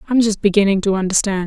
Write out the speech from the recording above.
I'm just beginning to understand.